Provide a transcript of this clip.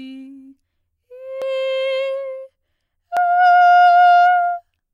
(no speech)